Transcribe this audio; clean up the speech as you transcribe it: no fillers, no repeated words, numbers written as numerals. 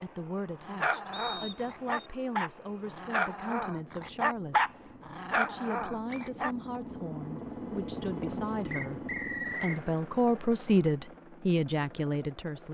At the word attached, a death-like paleness overspread the countenance of Charlotte, but she applied to some hartshorn which stood beside her, and Belcour proceeded, he ejaculated tersely.